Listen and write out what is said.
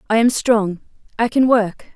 I am strong. I can work.